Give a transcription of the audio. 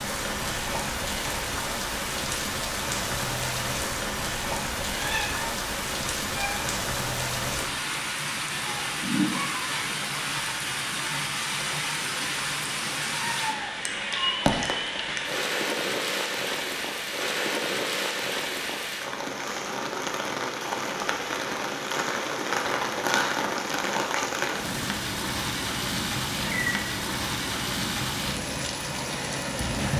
(no speech)